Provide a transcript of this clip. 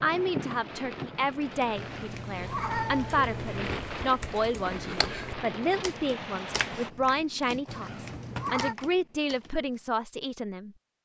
I mean to have turkey every day, he declared, and batter pudding, not boiled ones, you know, but little baked ones with brown shiny tops, and a great deal of pudding sauce to eat on them.